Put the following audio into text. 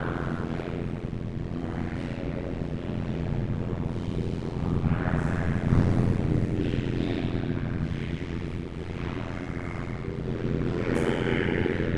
(no speech)